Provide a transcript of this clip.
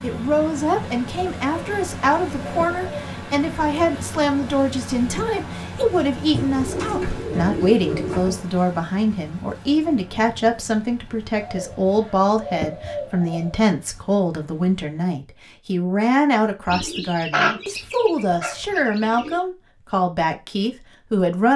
It rose up and came after us out of the corner, and if I hadn't slammed the door just in time, it would have eaten us up. Not waiting to close the door behind him, or even to catch up something to protect his old bald head from the intense cold of the winter night, he ran out across the garden. "He's fooled us, sure, Malcolm," called back Keith, who had run